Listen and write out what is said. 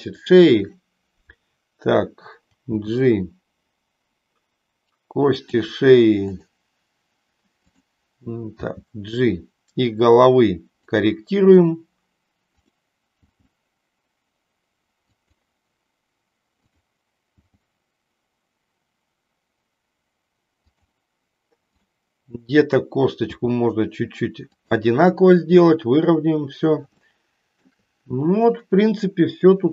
шеи. Так, G. Кости шеи. Так, G. И головы корректируем. Где-то косточку можно чуть-чуть одинаково сделать, выровняем все. Ну вот, в принципе, все тут.